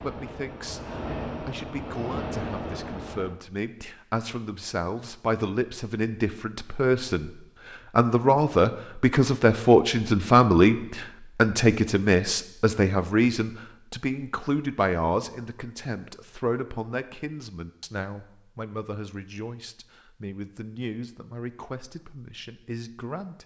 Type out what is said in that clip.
but methinks I should be glad to have this confirmed to me, as from themselves, by the lips of an indifferent person; and the rather, because of their fortunes and family, and take it amiss, as they have reason, to be included by ours in the contempt thrown upon their kinsman. Now my mother has rejoiced me with the news that my requested permission is granted.